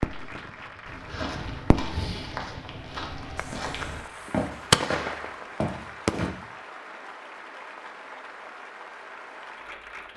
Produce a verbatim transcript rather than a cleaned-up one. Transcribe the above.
(no speech)